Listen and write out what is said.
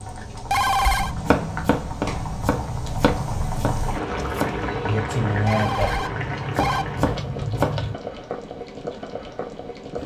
Merda.